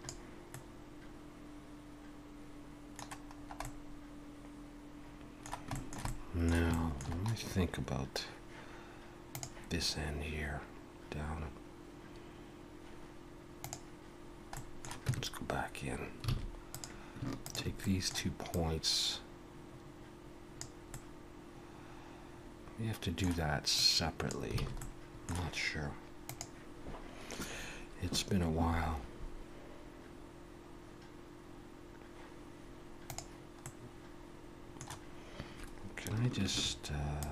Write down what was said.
Now, let me think about this end here, down. Let's go back in. Take these 2 points. We have to do that separately. I'm not sure. It's been a while. Can I just